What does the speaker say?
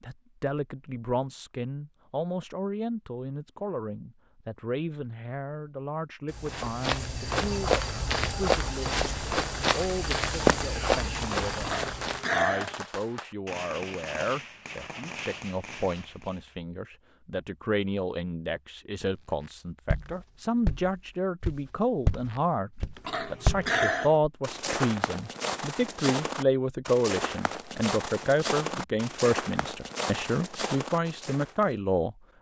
that delicately bronzed skin, almost oriental in its coloring, that raven hair, the large liquid eyes, the cool, exquisite lips, all the typical affection with her. I suppose you are aware, said he, checking off points upon his fingers, that the cranial index is a constant factor. Some judged her to be cold and hard, but such a thought was treason. The victory lay with the coalition, and Dr. Kuiper became First Minister. The measure revised the Mackay Law,